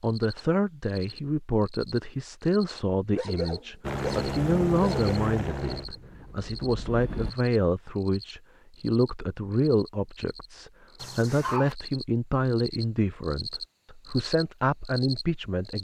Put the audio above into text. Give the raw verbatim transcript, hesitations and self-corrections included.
On the third day he reported that he still saw the image, but he no longer minded it, as it was like a veil through which he looked at real objects, and that left him entirely indifferent. Who sent up an impeachment